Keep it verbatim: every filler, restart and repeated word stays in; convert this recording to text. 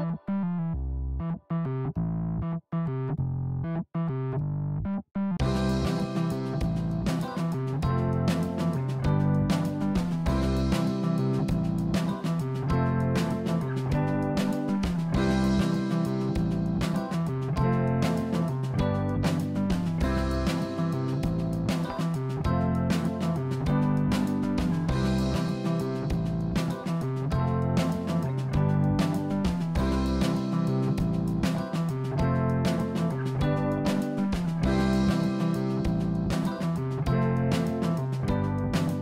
(no speech)